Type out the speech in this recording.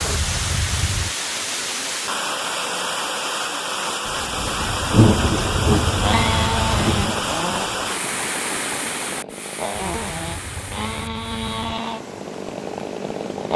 (no speech)